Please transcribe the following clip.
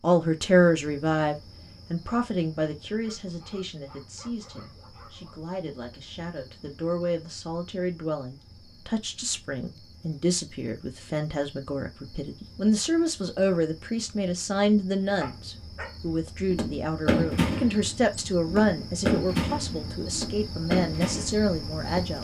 All her terrors revived, and profiting by the curious hesitation that had seized him, she glided like a shadow to the doorway of the solitary dwelling, touched a spring, and disappeared with phantasmagoric rapidity. When the service was over, the priest made a sign to the nuns, who withdrew to the outer room, quickened her steps to a run, as if it were possible to escape a man necessarily more agile